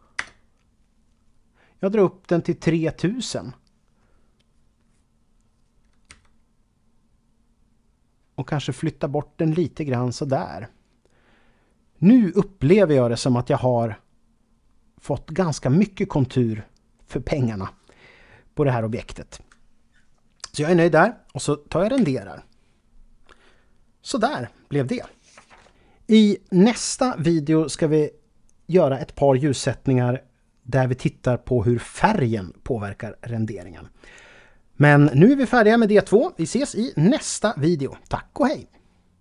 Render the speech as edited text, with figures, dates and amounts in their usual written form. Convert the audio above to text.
Jag drar upp den till 3000. Och kanske flytta bort den lite grann så där. Nu upplever jag det som att jag har fått ganska mycket kontur för pengarna på det här objektet. Så jag är nöjd där och så tar jag renderar. Så där blev det. I nästa video ska vi göra ett par ljussättningar där vi tittar på hur färgen påverkar renderingen. Men nu är vi färdiga med D2. Vi ses i nästa video. Tack och hej!